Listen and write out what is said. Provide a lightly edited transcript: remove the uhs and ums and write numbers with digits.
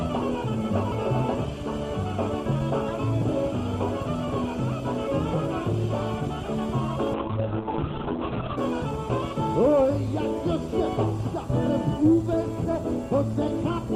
(no speech)